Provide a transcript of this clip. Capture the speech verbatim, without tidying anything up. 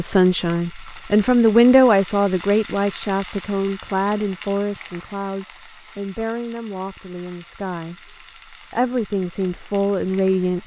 sunshine, and from the window I saw the great white Shasta cone clad in forests and clouds and bearing them loftily in the sky. Everything seemed full and radiant,